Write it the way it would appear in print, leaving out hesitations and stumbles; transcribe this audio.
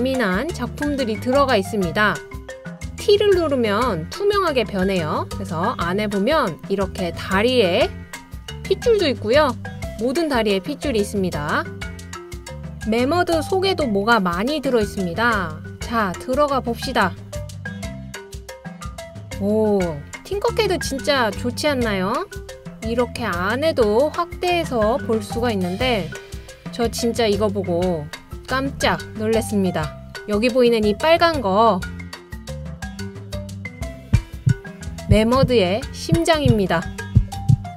재미난 작품들이 들어가 있습니다. T를 누르면 투명하게 변해요. 그래서 안에 보면 이렇게 다리에 핏줄도 있고요. 모든 다리에 핏줄이 있습니다. 매머드 속에도 뭐가 많이 들어있습니다. 자, 들어가 봅시다. 오, 팅커캐드 진짜 좋지 않나요? 이렇게 안에도 확대해서 볼 수가 있는데 저 진짜 이거 보고 깜짝 놀랐습니다. 여기 보이는 이 빨간 거 매머드의 심장입니다.